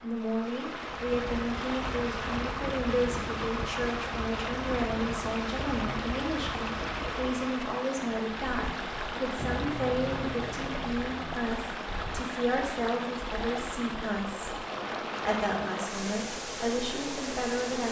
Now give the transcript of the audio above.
in the morning. We have been looking at those beautiful windows of the great church when I turned around and saw a gentleman, an Englishman, gazing with all his might at God. Could some say depicted in us to see ourselves as others see us? At that last moment, I wish you had been better of an